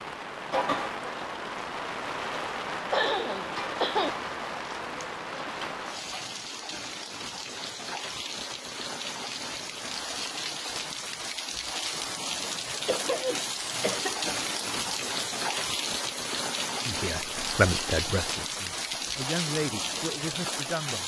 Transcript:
Clement said breathlessly. A young lady with Mr. Dunbar.